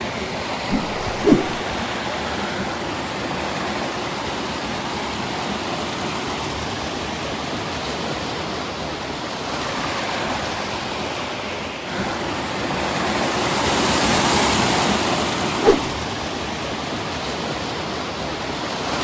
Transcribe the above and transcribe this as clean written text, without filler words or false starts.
(no speech)